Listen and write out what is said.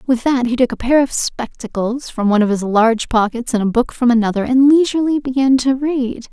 With that, he took a pair of spectacles from one of his large pockets and a book from another and leisurely began to read.